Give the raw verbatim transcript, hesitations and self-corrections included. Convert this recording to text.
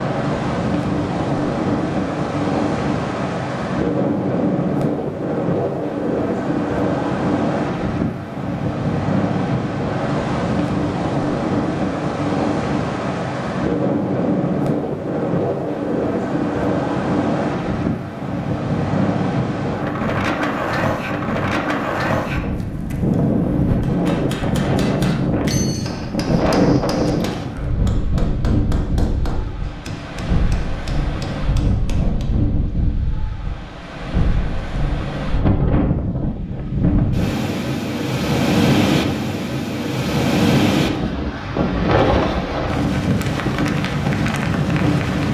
(no speech)